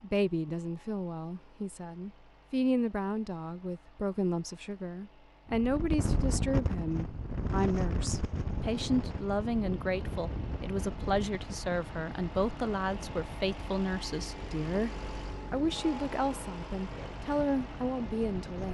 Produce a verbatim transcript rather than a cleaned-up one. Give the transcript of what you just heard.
"Baby doesn't feel well," he said, feeding the brown dog with broken lumps of sugar. "And nobody's to disturb him. I'm nurse." Patient, loving and grateful, it was a pleasure to serve her, and both the lads were faithful nurses. "Dear, I wish you'd look Elsa up and tell her I won't be in till late."